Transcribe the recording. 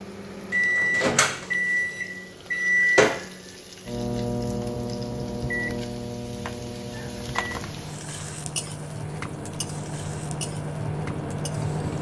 (no speech)